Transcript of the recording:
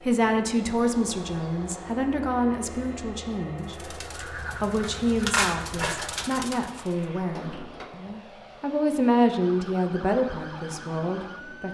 His attitude towards Mr. Jones had undergone a spiritual change, of which he himself was not yet fully aware. I've always imagined he had the better part of this world,